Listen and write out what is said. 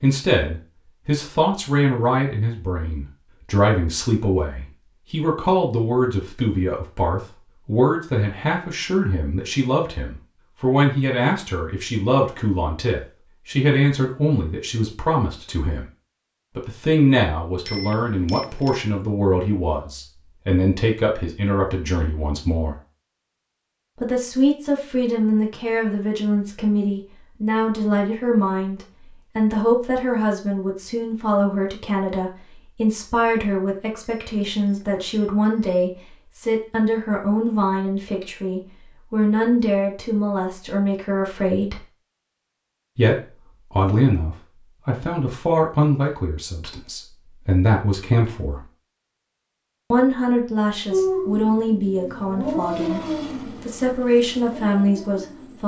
Instead, his thoughts ran riot in his brain, driving sleep away. He recalled the words of Thuvia of Parth, words that had half assured him that she loved him. For when he had asked her if she loved Kulan Tith, she had answered only that she was promised to him. But the thing now was to learn in what portion of the world he was, and then take up his interrupted journey once more. But the sweets of freedom in the care of the Vigilance Committee now delighted her mind, and the hope that her husband would soon follow her to Canada inspired her with expectations that she would one day sit under her own vine and fig tree, where none dared to molest or make her afraid. Yet, oddly enough, I found a far unlikelier substance, and that was camphor. 100 lashes would only be a common flogging. The separation of families was